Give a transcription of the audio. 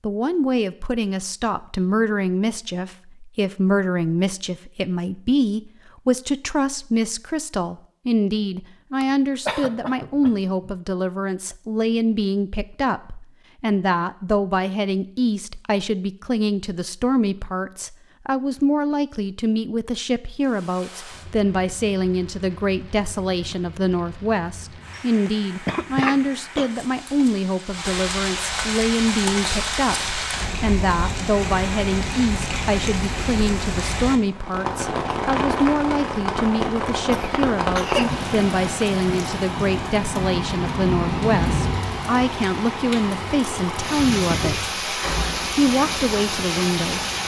The one way of putting a stop to murdering mischief, if murdering mischief it might be, was to trust Miss Cristal. Indeed, I understood that my only hope of deliverance lay in being picked up, and that, though by heading east I should be clinging to the stormy parts, I was more likely to meet with a ship hereabouts than by sailing into the great desolation of the northwest. Indeed, I understood that my only hope of deliverance lay in being picked up, and that, though by heading east I should be clinging to the stormy parts, I was more likely to meet with a ship hereabouts than by sailing into the great desolation of the northwest. I can't look you in the face and tell you of it." He walked away to the window,